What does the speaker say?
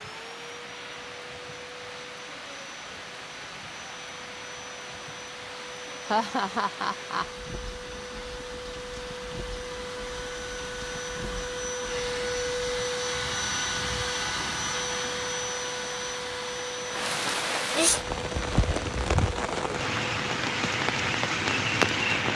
(no speech)